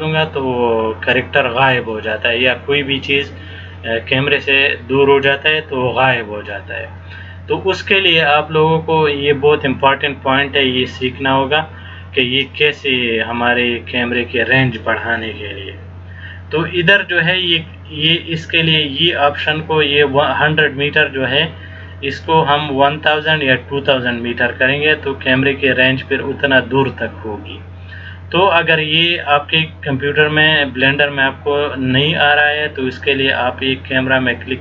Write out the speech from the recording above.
दूंगा तो वो कैरेक्टर गायब हो जाता है, या कोई भी चीज़ कैमरे से दूर हो जाता है तो गायब हो जाता है। तो उसके लिए आप लोगों को ये बहुत इम्पॉर्टेंट पॉइंट है, ये सीखना होगा कि ये कैसे हमारे कैमरे के रेंज बढ़ाने के लिए। तो इधर जो है ये इसके लिए ये ऑप्शन को ये 100 मीटर जो है इसको हम 1000 या 2000 मीटर करेंगे तो कैमरे की रेंज फिर उतना दूर तक होगी। तो अगर ये आपके कंप्यूटर में ब्लेंडर में आपको नहीं आ रहा है तो इसके लिए आप एक कैमरा में क्लिक